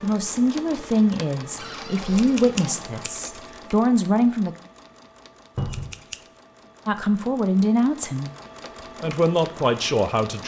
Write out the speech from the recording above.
The most singular thing is, if you witnessed this, Doran's running from the... not come forward and denounce him. And we're not quite sure how to